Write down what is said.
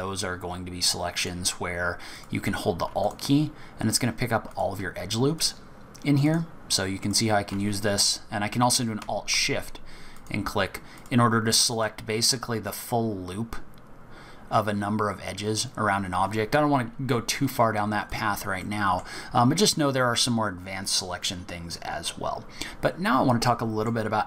Those are going to be selections where you can hold the Alt key and it's going to pick up all of your edge loops in here. So you can see how I can use this, and I can also do an Alt Shift and click in order to select basically the full loop of a number of edges around an object. I don't want to go too far down that path right now, but just know there are some more advanced selection things as well. But now I want to talk a little bit about